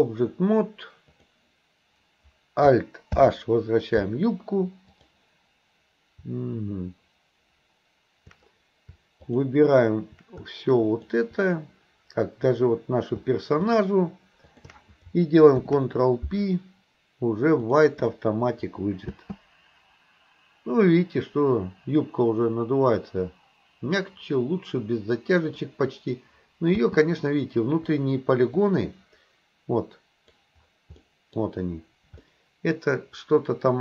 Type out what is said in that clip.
Object Mode, Alt-H, возвращаем юбку. Выбираем все вот это, как даже вот нашу персонажу. И делаем Ctrl-P, уже White Automatic Widget. Вы видите, что юбка уже надувается мягче, лучше, без затяжечек почти. Но ее, конечно, видите, внутренние полигоны, вот они. Это что-то там